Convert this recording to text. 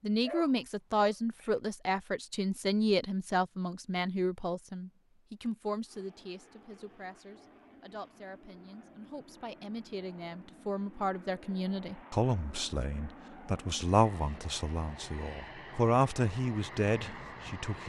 The Negro makes 1,000 fruitless efforts to insinuate himself amongst men who repulse him. He conforms to the taste of his oppressors, adopts their opinions, and hopes by imitating them to form a part of their community. Colum slain, that was love unto Sir Lancelot. For after he was dead, she took